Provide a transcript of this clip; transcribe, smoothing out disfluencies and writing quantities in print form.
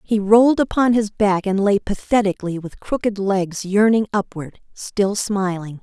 He rolled upon his back and lay pathetically with crooked legs yearning upward, still smiling.